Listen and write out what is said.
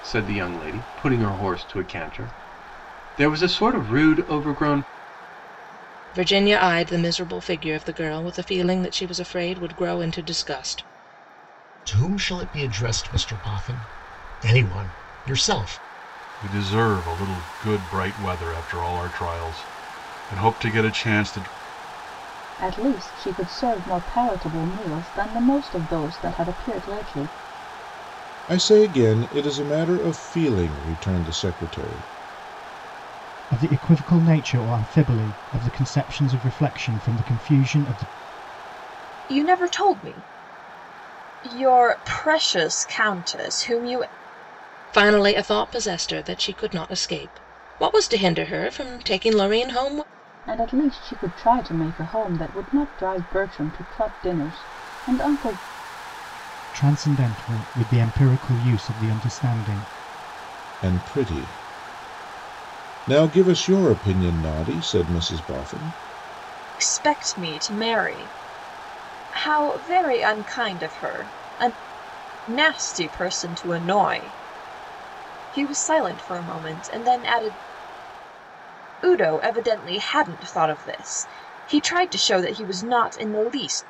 said the young lady, putting her horse to a canter. There was a sort of rude, overgrown... Virginia eyed the miserable figure of the girl with a feeling that she was afraid would grow into disgust. To whom shall it be addressed, Mr. Boffin? Anyone. Yourself. We deserve a little good, bright weather after all our trials, and hope to get a chance to... At least she could serve more palatable meals than the most of those that had appeared lately. I say again, it is a matter of feeling, returned the secretary. Of the equivocal nature or amphiboly of the conceptions of reflection from the confusion of the... You never told me. Your precious Countess, whom you... Finally a thought possessed her that she could not escape. What was to hinder her from taking Lorraine home? And at least she could try to make a home that would not drive Bertram to club dinners, and Uncle... Transcendental with the empirical use of the understanding. And pretty. Now give us your opinion, Noddy, said Mrs. Boffin. Expect me to marry. How very unkind of her. A nasty person to annoy. He was silent for a moment, and then added, Udo evidently hadn't thought of this. He tried to show that he was not in the least